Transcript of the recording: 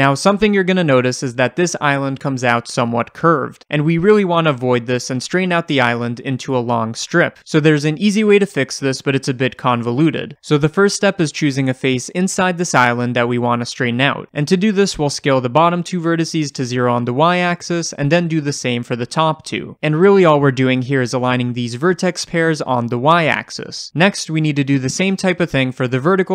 Now, something you're going to notice is that this island comes out somewhat curved, and we really want to avoid this and straighten out the island into a long strip. So there's an easy way to fix this, but it's a bit convoluted. So the first step is choosing a face inside this island that we want to straighten out. And to do this, we'll scale the bottom 2 vertices to 0 on the y-axis, and then do the same for the top 2. And really all we're doing here is aligning these vertex pairs on the y-axis. Next, we need to do the same type of thing for the vertical